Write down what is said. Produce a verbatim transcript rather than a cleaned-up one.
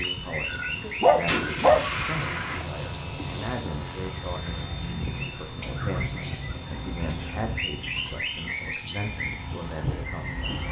Imagine they thought in personal advancement and began to advocate these questions in a convention to amend the Constitution.